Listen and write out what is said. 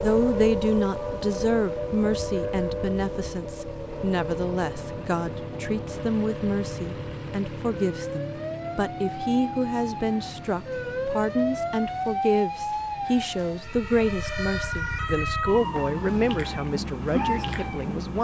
Though they do not deserve mercy and beneficence, nevertheless God treats them with mercy and forgives them. But if he who has been struck pardons and forgives, he shows the greatest mercy. Then a schoolboy remembers how Mr. Rudyard Kipling was